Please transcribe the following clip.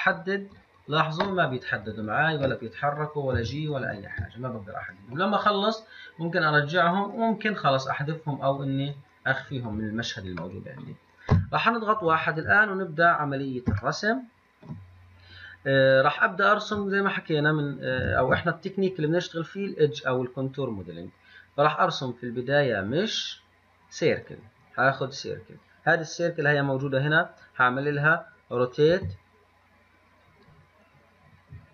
حدد، لاحظوا ما بيتحددوا معاي ولا بيتحركوا ولا جي ولا اي حاجه، ما بقدر احددهم. لما اخلص ممكن ارجعهم وممكن خلص احذفهم او اني اخفيهم من المشهد الموجود عندي. راح نضغط 1 الان ونبدا عمليه الرسم. راح ابدا ارسم زي ما حكينا من او احنا التكنيك اللي بنشتغل فيه الايدج او الكونتور موديلنج. فراح ارسم في البدايه مش سيركل، هاخذ سيركل، هذه السيركل هي موجوده هنا، هعمل لها روتيت